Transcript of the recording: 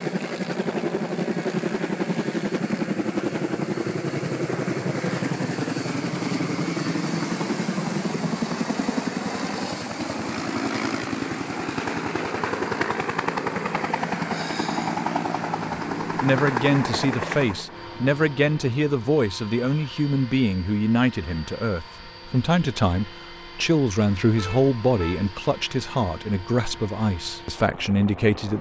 Never again to see the face, never again to hear the voice of the only human being who united him to Earth. From time to time, chills ran through his whole body and clutched his heart in a grasp of ice. Satisfaction indicated that